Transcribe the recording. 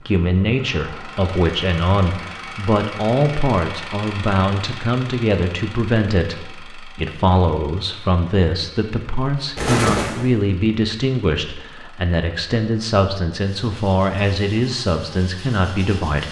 human nature, of which anon, but all parts are bound to come together to prevent it. It follows from this that the parts cannot really be distinguished, and that extended substance, insofar as it is substance, cannot be divided.